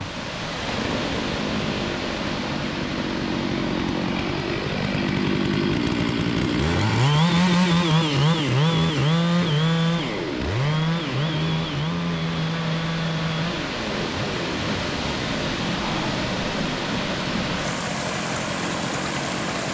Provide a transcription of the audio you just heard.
(no speech)